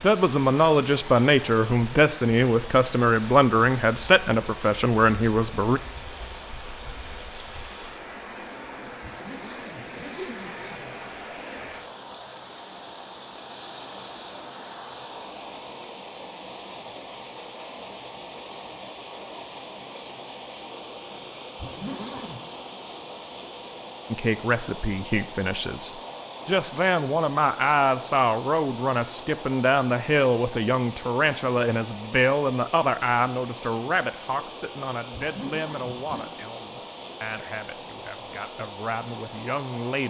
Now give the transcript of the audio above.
Ted was a monologist by nature, whom destiny, with customary blundering, had set in a profession wherein he was cake recipe, he finishes. Just then, one of my eyes saw a roadrunner skipping down the hill with a young tarantula in his bill, and the other eye noticed a rabbit hawk sitting on a dead limb in a water elm. Bad habit you have got of riding with young ladies.